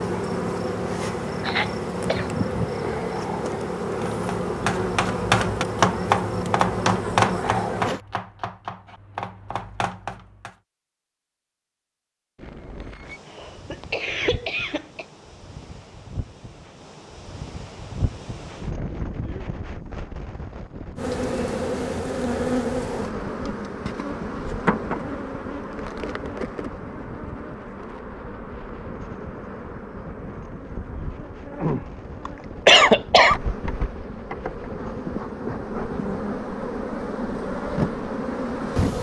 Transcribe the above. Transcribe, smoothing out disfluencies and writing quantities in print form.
(no speech)